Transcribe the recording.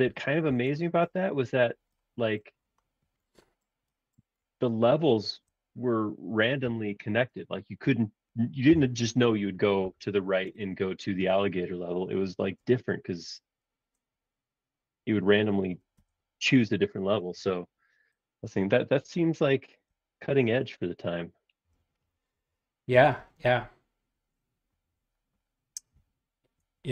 that kind of amazed me about that was that, like, the levels were randomly connected. Like, you didn't just know you would go to the right and go to the alligator level. It was like different because you would randomly choose a different level. So I think that seems like cutting edge for the time. Yeah.